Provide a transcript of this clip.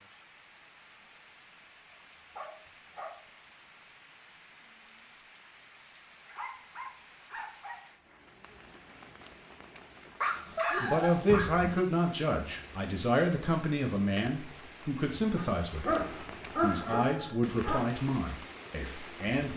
But of this I could not judge. I desired the company of a man who could sympathize with me, whose eyes would reply to mine, and